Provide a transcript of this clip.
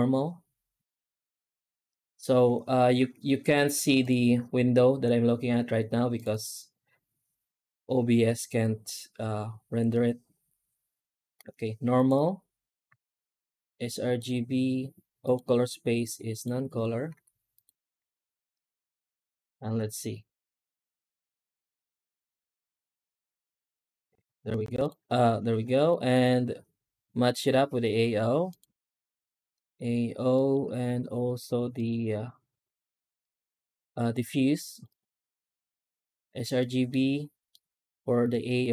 normal. So you can't see the window that I'm looking at right now because OBS can't render it. Okay, normal is RGB, color space is non-color. And let's see. There we go. There we go. And match it up with the AO, and also the diffuse sRGB for the AO.